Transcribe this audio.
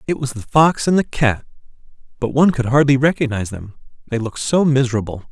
It was the fox and the cat, but one could hardly recognize them. They looked so miserable.